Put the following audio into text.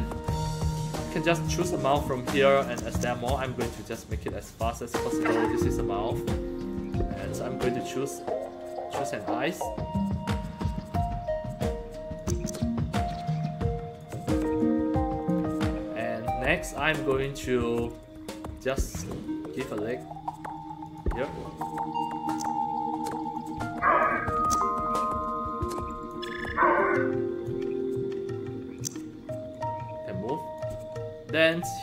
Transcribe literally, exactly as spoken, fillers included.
You can just choose a mouth from here, and as there are more, I'm going to just make it as fast as possible. This is a mouth, and so I'm going to choose choose an eyes. And next, I'm going to just give a leg here. Can move. Then